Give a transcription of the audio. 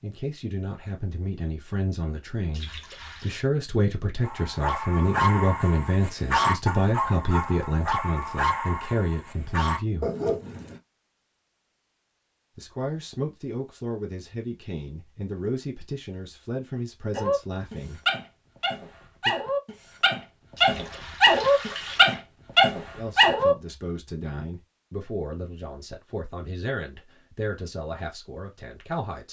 In case you do not happen to meet any friends on the train, the surest way to protect yourself from any unwelcome advances is to buy a copy of the Atlantic Monthly and carry it in plain view. The squire smote the oak floor with his heavy cane, and the rosy petitioners fled from his presence laughing. Else felt disposed to dine. Before Little John set forth on his errand, there to sell a half-score of tanned cowhides.